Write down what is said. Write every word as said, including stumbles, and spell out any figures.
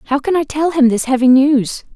How can I tell him this heavy news?